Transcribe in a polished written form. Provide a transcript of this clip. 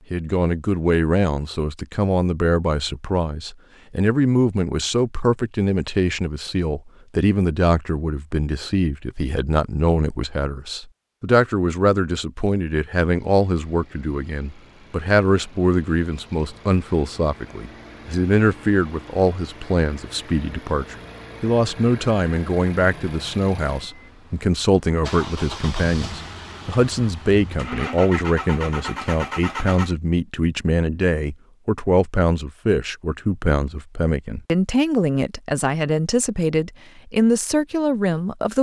He had gone a good way round so as to come on the bear by surprise, and every movement was so perfect an imitation of a seal that even the doctor would have been deceived if he had not known it was Hatteras. The doctor was rather disappointed at having all his work to do again, but Hatteras bore the grievance most unphilosophically, as it interfered with all his plans of speedy departure. He lost no time in going back to the snow house and consulting over it with his companions. The Hudson's Bay Company always reckoned on this account 8 pounds of meat to each man a day, or 12 pounds of fish, or 2 pounds of pemmican. Entangling it, as I had anticipated, in the circular rim of the